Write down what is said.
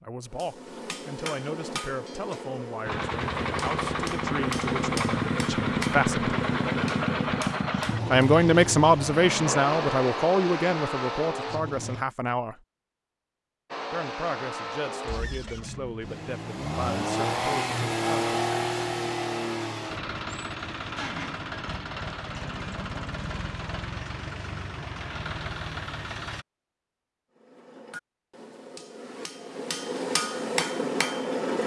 I was balked, until I noticed a pair of telephone wires running from the house to the tree to which one of the chain was fastened. I am going to make some observations now, but I will call you again with a report of progress in half an hour. During the progress of Jed's story, he had been slowly but deftly compiling certain portions of the content.